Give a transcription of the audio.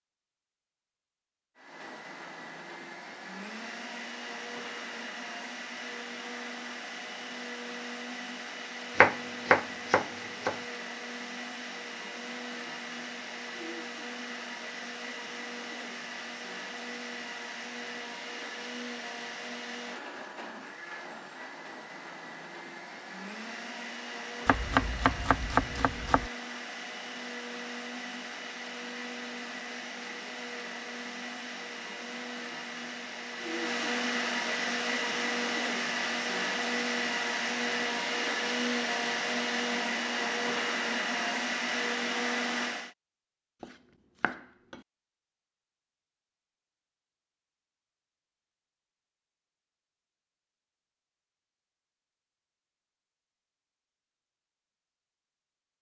(no speech)